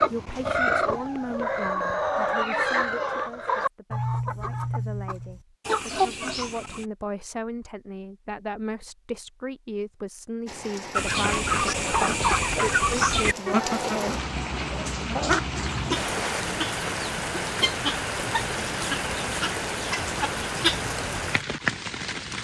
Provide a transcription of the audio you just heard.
Your patience one moment longer until you see which of us is the best right to the lady. The cousins were watching the boy so intently that that most discreet youth was suddenly seized with a violent fit of which freaked him towards his head.